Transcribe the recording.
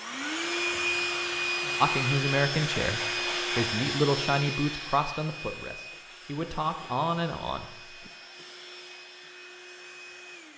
Rocking his American chair, his neat little shiny boots crossed on the footrest, he would talk on and on.